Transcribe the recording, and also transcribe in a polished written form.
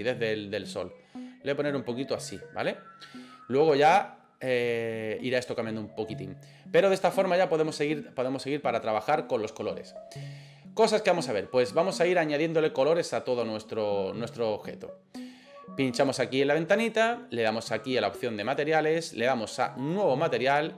del sol. Le voy a poner un poquito así, ¿vale? Luego ya irá esto cambiando un poquitín. Pero de esta forma ya podemos seguir para trabajar con los colores. Cosas que vamos a ver, pues vamos a ir añadiéndole colores a todo nuestro objeto. Pinchamos aquí en la ventanita, le damos aquí a la opción de materiales, le damos a nuevo material